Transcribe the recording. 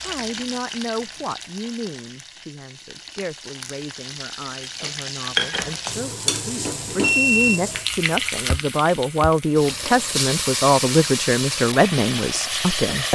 "I do not know what you mean," she answered, scarcely raising her eyes from her novel, and so confused, for she knew next to nothing of the Bible, while the Old Testament was all the literature Mr. Redmain was up in.